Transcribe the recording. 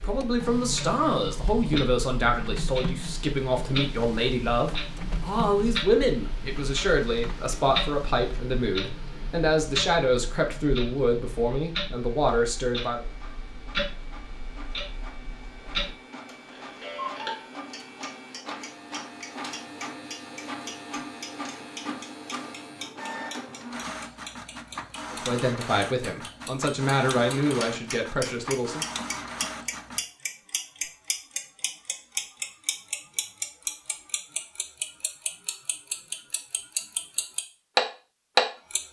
Probably from the stars. The whole universe undoubtedly saw you skipping off to meet your lady love. Ah, these women! It was assuredly a spot for a pipe in the mood, and as the shadows crept through the wood before me, and the water stirred by... I identified with him. On such a matter, I knew I should get precious little...